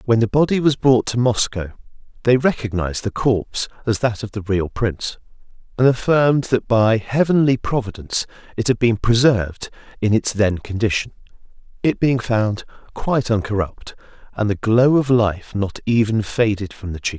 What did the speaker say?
When the body was brought to Moscow, they recognized the corpse as that of the real prince, and affirmed that by heavenly providence it had been preserved in its then condition, it being found quite uncorrupt, and the glow of life not even faded from the cheek.